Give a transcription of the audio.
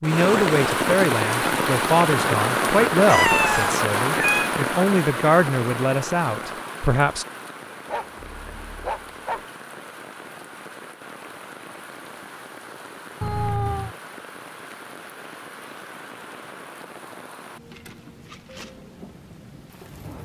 "We know the way to Fairyland, where Father's gone, quite well," said Sylvie. "If only the gardener would let us out. Perhaps..."